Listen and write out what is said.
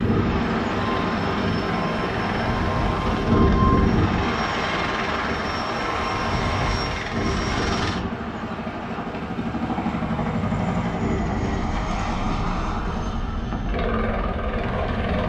(no speech)